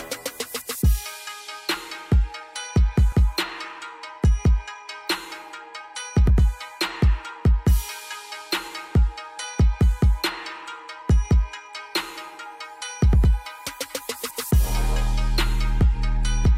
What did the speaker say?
(no speech)